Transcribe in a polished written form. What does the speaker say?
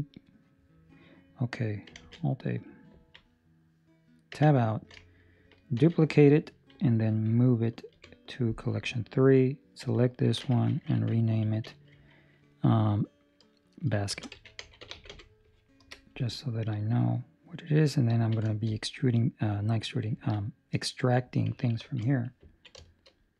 Okay, Alt-A. Tab out, duplicate it, and then move it to collection 3. Select this one and rename it basket, just so that I know what it is. And then I'm going to be extracting things from here.